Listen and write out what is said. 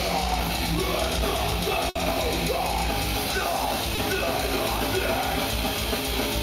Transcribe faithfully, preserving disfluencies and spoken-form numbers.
(no speech)